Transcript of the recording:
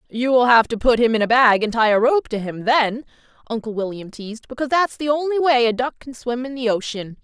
You will have to put him in a bag and tie a rope to him then, Uncle William teased, because that's the only way a duck can swim in the ocean.